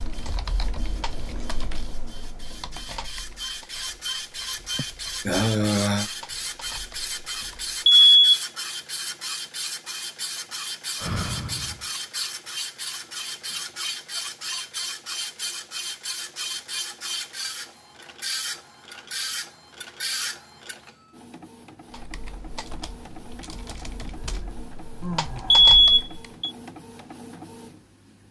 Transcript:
(no speech)